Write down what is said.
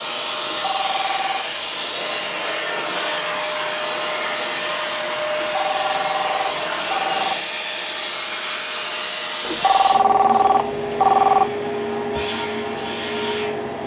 (no speech)